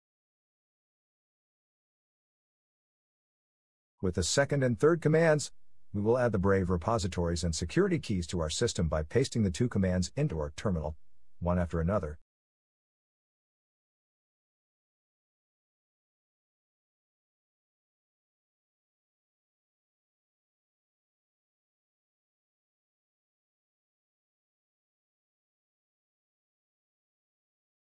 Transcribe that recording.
With the second and third commands, we will add the Brave repositories and security keys to our system by pasting the two commands into our terminal, one after another.